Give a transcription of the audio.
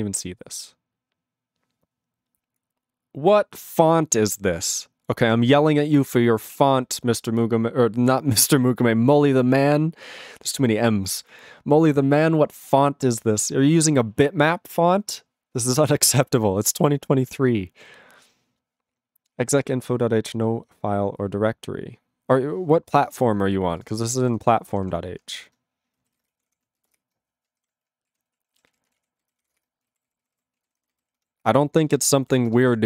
even see this. What font is this? Okay, I'm yelling at you for your font, Mr. Mugame, or not Mr. Mugame, Molly the Man. There's too many M's. Molly the Man, what font is this? Are you using a bitmap font? This is unacceptable. It's 2023. execinfo.h, no file or directory. Or what platform are you on? Because this is in platform.h. I don't think it's something we're doing.